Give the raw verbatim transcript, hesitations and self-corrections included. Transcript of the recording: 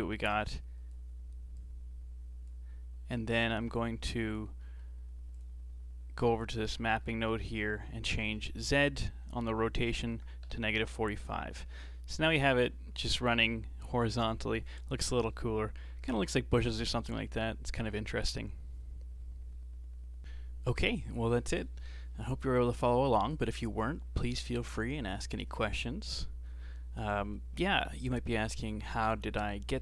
what we got. And then I'm going to go over to this mapping node here and change Z on the rotation to negative forty-five. So now we have it just running horizontally. Looks a little cooler. Kind of looks like bushes or something like that. It's kind of interesting. Okay, well that's it. I hope you were able to follow along, but if you weren't, please feel free and ask any questions. Um, yeah, you might be asking, how did I get